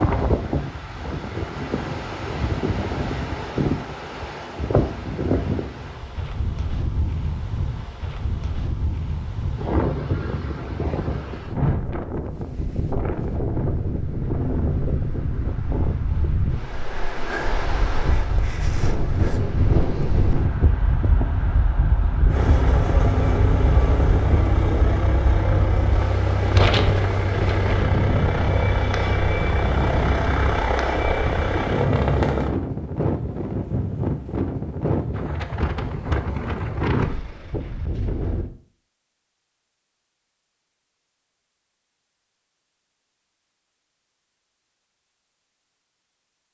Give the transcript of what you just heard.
(no speech)